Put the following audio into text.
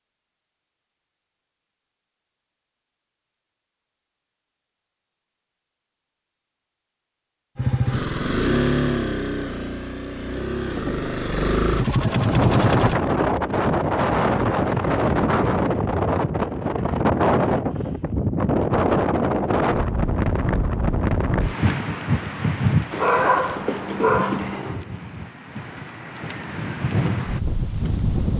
(no speech)